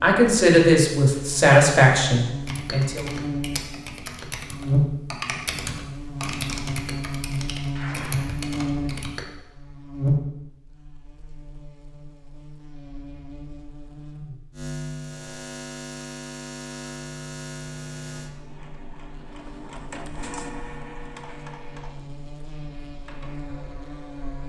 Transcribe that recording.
I consider this with satisfaction until...